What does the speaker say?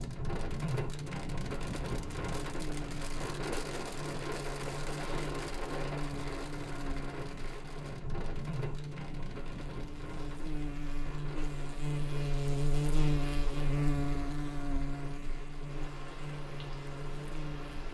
(no speech)